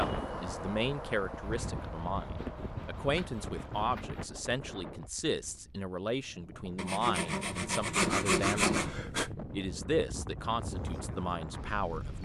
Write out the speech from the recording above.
is the main characteristic of the mind. Acquaintance with objects essentially consists in a relation between the mind and something other than it. It is this that constitutes the mind's power of